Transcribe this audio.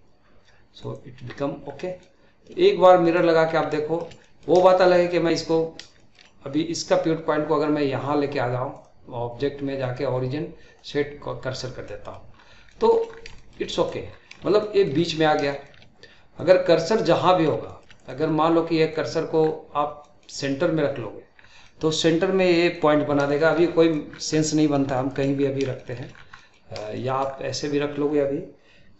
So it become okay. एक बार mirror लगा के आप देखो, वो बात अलग है कि मैं इसको अभी इसका पिवट पॉइंट को अगर मैं यहाँ लेके आ जाऊँ, ऑब्जेक्ट में जाके ओरिजिन सेट कर्सर कर देता हूँ तो इट्स ओके, मतलब ये बीच में आ गया। अगर कर्सर जहाँ भी होगा, अगर मान लो कि ये कर्सर को आप सेंटर में रख लोगे तो सेंटर में ये पॉइंट बना देगा। अभी कोई सेंस नहीं बनता, हम कहीं भी अभी रखते हैं, या आप ऐसे भी रख लोगे अभी